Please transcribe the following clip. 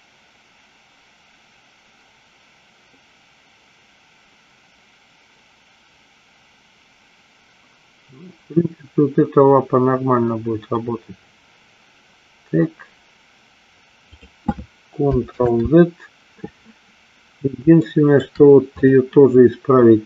В принципе, вот эта лапа нормально будет работать. Так. Ctrl-Z. Единственное, что вот ее тоже исправить